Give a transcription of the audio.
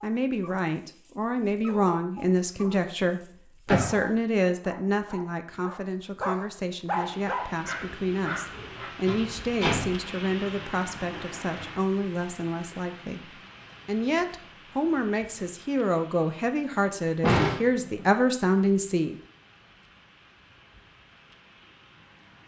I may be right, or I may be wrong in this conjecture, but certain it is that nothing like confidential conversation has yet passed between us, and each day seems to render the prospect of such only less and less likely. And yet Homer makes his hero go heavy-hearted as he hears the ever-sounding sea.